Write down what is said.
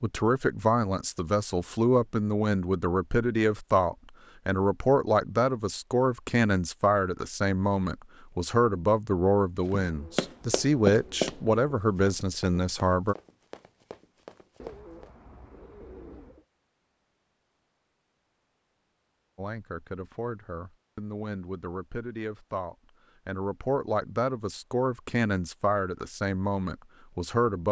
With terrific violence the vessel flew up in the wind with the rapidity of thought, and a report like that of a score of cannons fired at the same moment was heard above the roar of the winds. The Sea Witch, whatever her business in this harbor, anchor could afford her in the wind with the rapidity of thought, and a report like that of a score of cannons fired at the same moment was heard above